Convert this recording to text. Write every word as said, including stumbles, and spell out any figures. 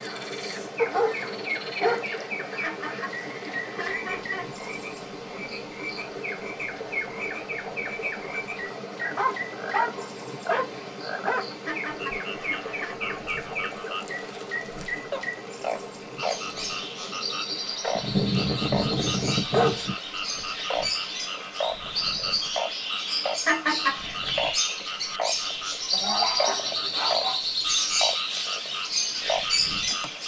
(no speech)